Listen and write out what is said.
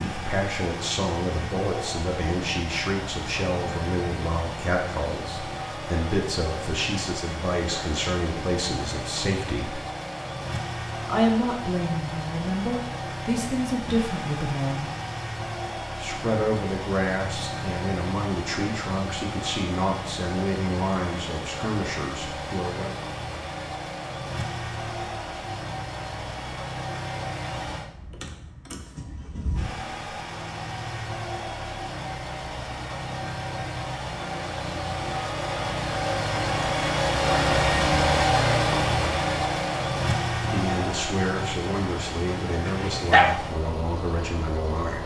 passionate song of the bullets and the banshee shrieks of shells ringing loud catcalls, and bits of facetious advice concerning places of safety. I am not blaming him, remember? These things are different with a man. Spread over the grass and in among the tree trunks, you could see knots and waving lines of skirmishers who were waiting. Swear so wondrously, but a nervous laugh no longer regimental line.